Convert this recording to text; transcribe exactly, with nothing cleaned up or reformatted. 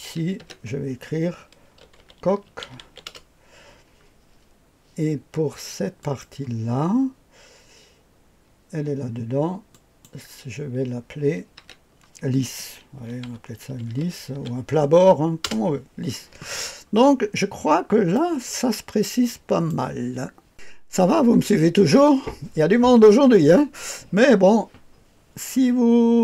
Ici, je vais écrire coq. Et pour cette partie-là, elle est là-dedans. Je vais l'appeler lisse. Allez, on va appeler ça une lisse ou un plat-bord, hein, comme on veut, lisse. Donc, je crois que là, ça se précise pas mal. Ça va, vous me suivez toujours? Il y a du monde aujourd'hui, hein? Mais bon, si vous